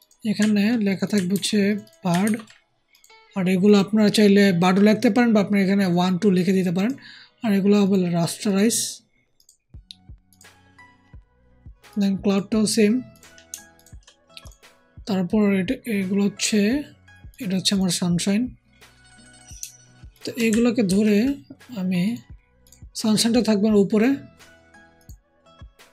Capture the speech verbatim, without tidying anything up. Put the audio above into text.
এখানে লেখা থাকবে হচ্ছে বার্ড, আর এগুলো আপনারা চাইলে বার্ডও লিখতে পারেন বা আপনারা এখানে ওয়ান টু লিখে দিতে পারেন। আর এগুলো হবে রাস্টারাইজ, দেন ক্লাউডটাও সেম। তারপর এটা এগুলো হচ্ছে এটা হচ্ছে আমার সানশাইন। তো এইগুলোকে ধরে আমি সানশাইনটা থাকবে উপরে,